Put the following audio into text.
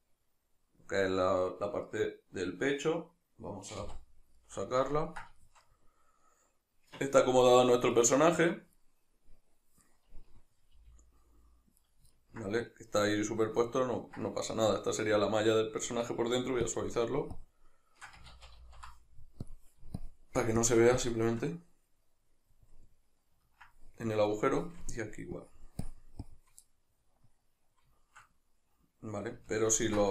Acá es la parte del pecho. Vamos a sacarla. Está acomodado nuestro personaje. ¿Vale? Está ahí superpuesto, no pasa nada. Esta sería la malla del personaje por dentro. Voy a suavizarlo para que no se vea, simplemente en el agujero y aquí igual. Vale, pero si lo